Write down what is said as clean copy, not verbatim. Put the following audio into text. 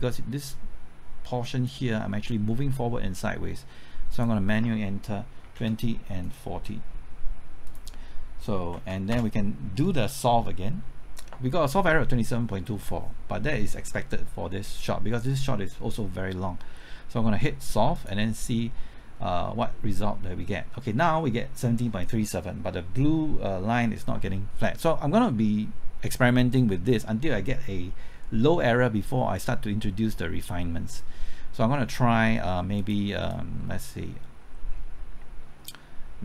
because this portion here I'm actually moving forward and sideways, so I'm going to manually enter 20 and 40. So, and then we can do the solve again. We got a solve error of 27.24, but that is expected for this shot because this shot is also very long. So I'm going to hit solve and then see what result that we get. Okay, now we get 17.37, but the blue line is not getting flat. So I'm going to be experimenting with this until I get a low error before I start to introduce the refinements. So I'm going to try maybe let's see,